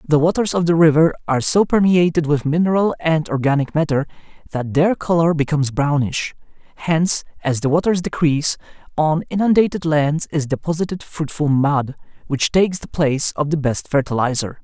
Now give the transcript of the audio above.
The waters of the river are so permeated with mineral and organic matter that their color becomes brownish. Hence, as the waters decrease, on inundated lands is deposited fruitful mud, which takes the place of the best fertilizer.